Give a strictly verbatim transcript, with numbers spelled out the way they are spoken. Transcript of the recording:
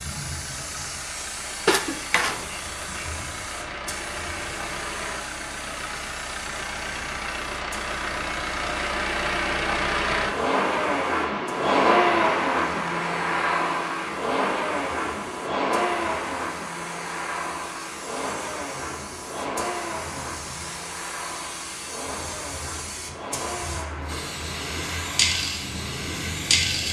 (no speech)